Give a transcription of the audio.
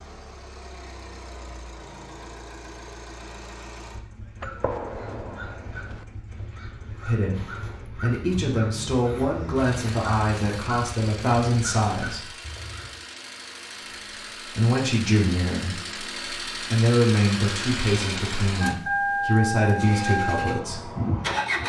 Hidden, and each of them stole one glance of the eye that cost them 1,000 sighs. And when she drew near, and there remained but 2 paces between them, he recited these 2 couplets.